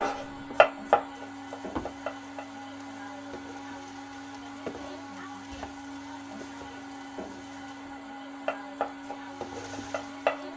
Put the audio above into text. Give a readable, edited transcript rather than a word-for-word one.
(no speech)